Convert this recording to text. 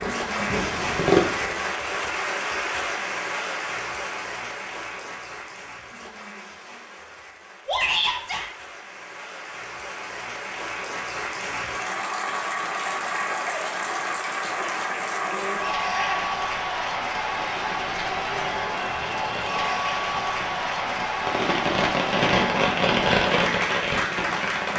(no speech)